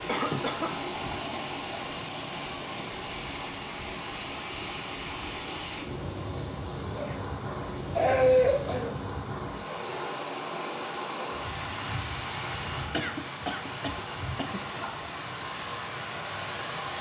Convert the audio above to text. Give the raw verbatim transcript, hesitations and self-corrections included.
(no speech)